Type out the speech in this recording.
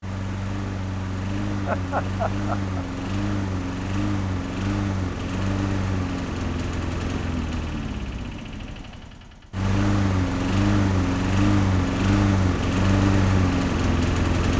(no speech)